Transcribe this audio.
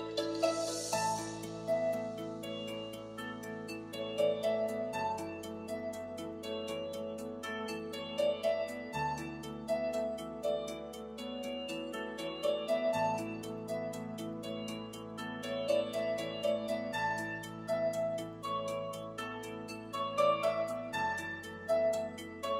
(no speech)